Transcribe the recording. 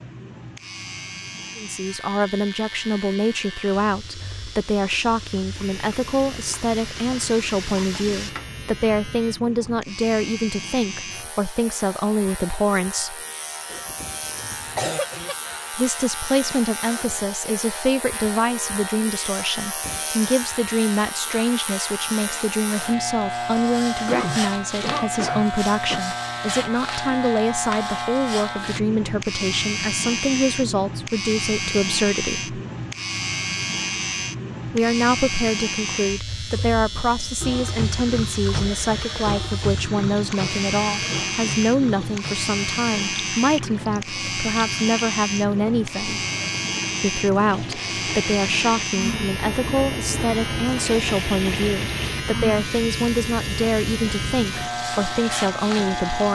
Tendencies are of an objectionable nature throughout, that they are shocking from an ethical, aesthetic, and social point of view, that they are things one does not dare even to think, or thinks of only with abhorrence. This displacement of emphasis is a favorite device of the dream distortion, and gives the dream that strangeness which makes the dreamer himself unwilling to recognize it as his own production. Is it not time to lay aside the whole work of the dream interpretation as something whose results reduce it to absurdity? We are now prepared to conclude that there are processes and tendencies in the psychic life of which one knows nothing at all, has known nothing for some time, might in fact perhaps never have known anything. We threw out that they are shocking from an ethical, aesthetic, and social point of view, that they are things one does not dare even to think, or thinks of only with abhorrence.